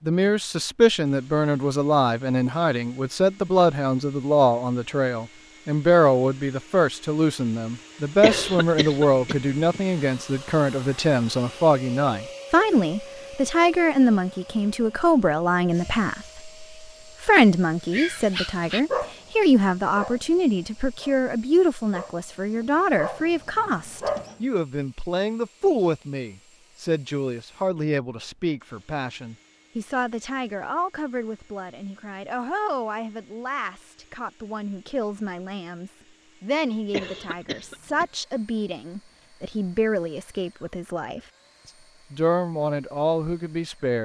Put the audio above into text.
The mere suspicion that Bernard was alive and in hiding would set the bloodhounds of the law on the trail, and Beryl would be the first to loosen them. The best swimmer in the world could do nothing against the current of the Thames on a foggy night. Finally, the tiger and the monkey came to a cobra lying in the path. "Friend monkey," said the tiger, "here you have the opportunity to procure a beautiful necklace for your daughter, free of cost." "You have been playing the fool with me," said Julius, hardly able to speak for passion. He saw the tiger all covered with blood, and he cried, "Oh-ho, I have at last caught the one who kills my lambs." Then he gave the tiger such a beating that he barely escaped with his life. Durham wanted all who could be spared.